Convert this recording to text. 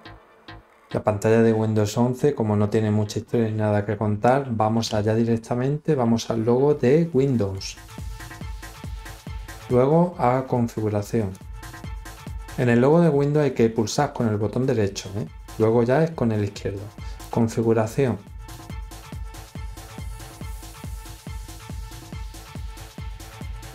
La pantalla de Windows 11, como no tiene mucha historia ni nada que contar, vamos allá directamente, vamos al logo de Windows. Luego a configuración. En el logo de Windows hay que pulsar con el botón derecho, luego ya es con el izquierdo. Configuración.